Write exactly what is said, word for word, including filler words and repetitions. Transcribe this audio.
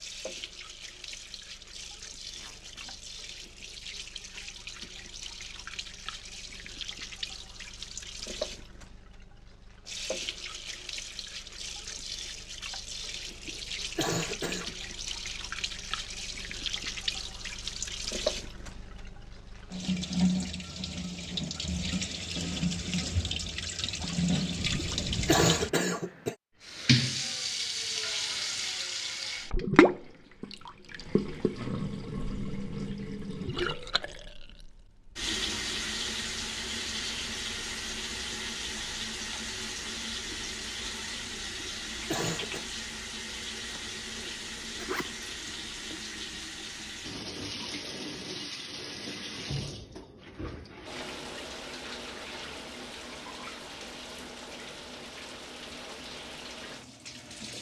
(no speech)